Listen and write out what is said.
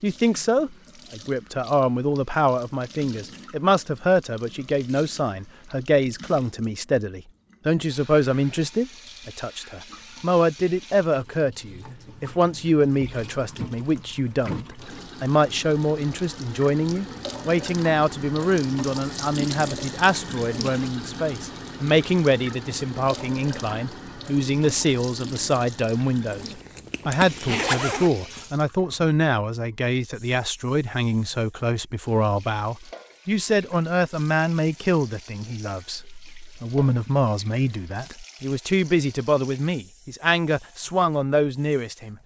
You think so? I gripped her arm with all the power of my fingers. It must have hurt her, but she gave no sign. Her gaze clung to me steadily. Don't you suppose I'm interested? I touched her. Moa, did it ever occur to you, if once you and Miko trusted me, which you don't, I might show more interest in joining you? Waiting now to be marooned on an uninhabited asteroid roaming in space, and making ready the disembarking incline, losing the seals of the side dome windows. I had thought so before, and I thought so now as I gazed at the asteroid hanging so close before our bow. You said on Earth a man may kill the thing he loves. A woman of Mars may do that. He was too busy to bother with me. His anger swung on those nearest him.